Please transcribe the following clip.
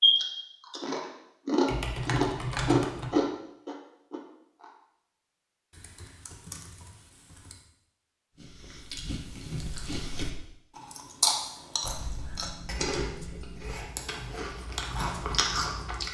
(no speech)